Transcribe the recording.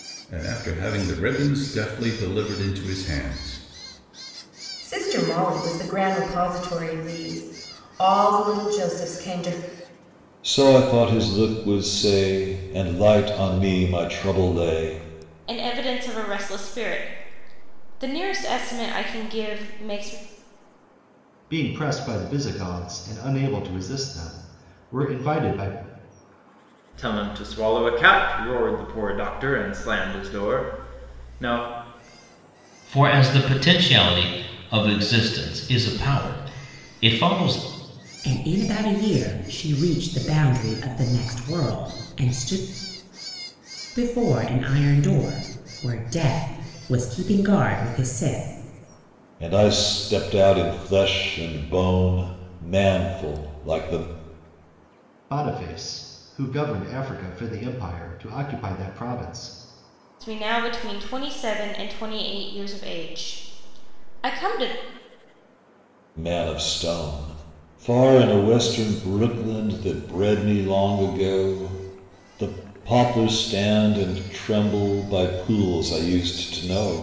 and after having the ribbons deftly delivered into his hands. Sister Molly was the grand repository of these. All the little Josephs came to her. So I thought his look would say, and light on me my trouble lay. An evidence of a restless spirit. The nearest estimate I can give makes me... Being pressed by the Visigoths and unable to resist them, were invited by... Tell him to swallow a cat, roared the poor doctor and slammed his door. No. For as the potentiality of existence is a power, it follows... And in about a year, she reached the boundary of the next world and stood before an iron door where Death was keeping guard with his Sith. And I stepped out in flesh and bone, manful like the Boniface, who governed Africa for the Empire to occupy that province. To be now between 27 and 28 years of age. I come to... Man of stone. Far in a western Brookland that bred me long ago, the poplars stand and tremble by pools I used to know.